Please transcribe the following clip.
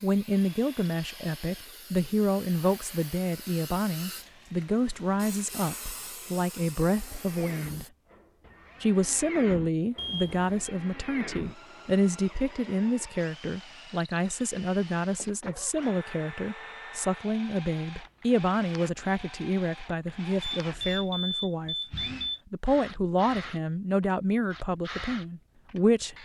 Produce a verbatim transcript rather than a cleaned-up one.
When in the Gilgamesh epic the hero invokes the dead Eabani, the ghost rises up like a breath of wind. She was similarly the goddess of maternity, and is depicted in this character, like Isis and other goddesses of similar character, suckling a babe. Eabani was attracted to Erech by the gift of a fair woman for wife. The poet who lauded him no doubt mirrored public opinion, which